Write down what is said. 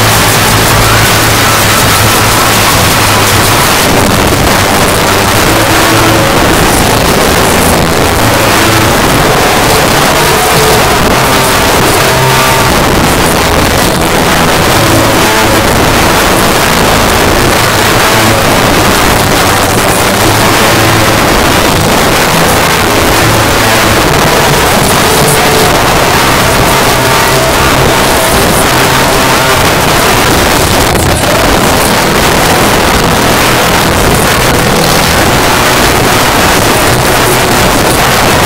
(no speech)